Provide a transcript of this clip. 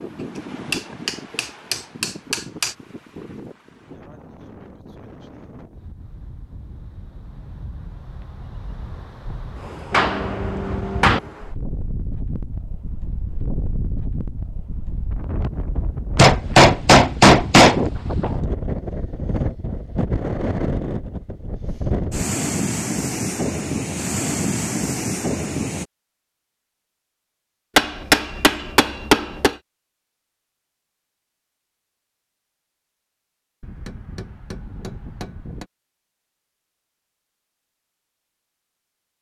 (no speech)